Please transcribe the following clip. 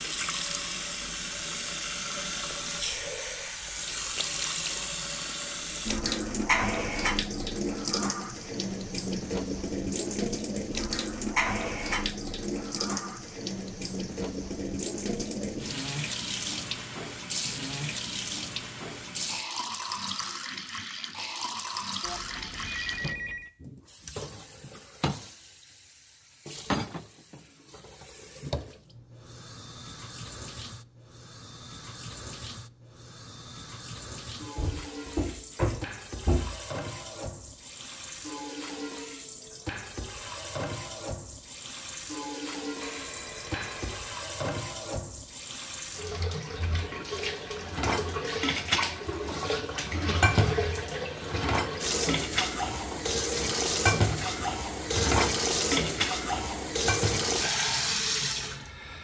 (no speech)